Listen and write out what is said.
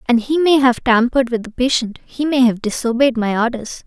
and he may have tampered with the patient. He may have disobeyed my orders.